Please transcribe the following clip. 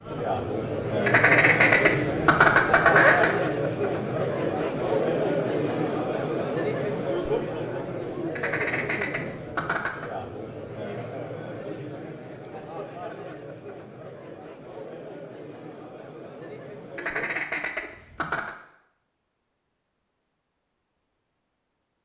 (no speech)